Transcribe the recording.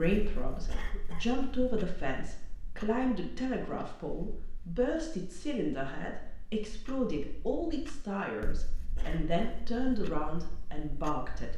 Great Robs jumped over the fence, climbed the telegraph pole, burst its cylinder head, exploded all its tires, and then turned around and barked at